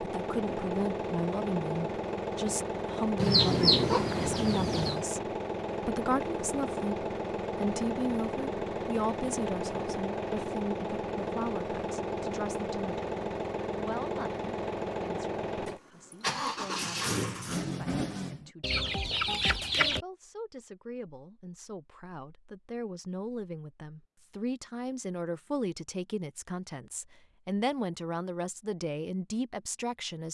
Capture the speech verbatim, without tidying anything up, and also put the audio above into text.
I couldn't prevent my loving you, just humbly loving you, asking nothing else. But the garden was lovely, and tea being over, we all busied ourselves in lifting the flower beds to dress the dinner table. Well, mother, answered Pussy, going out of two days. They were both so disagreeable and so proud that there was no living with them. Three times in order fully to take in its contents, and then went around the rest of the day in deep abstraction as